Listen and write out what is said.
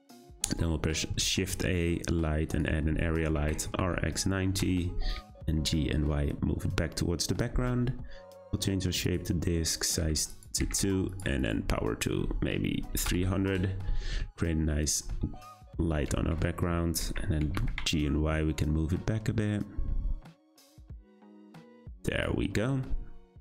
Then we'll press Shift A, light, and add an area light RX90, and G and Y move it back towards the background. We'll change our shape to disk, size to 2, and then power to maybe 300. Create a nice light on our background, and then G and Y we can move it back a bit. There we go.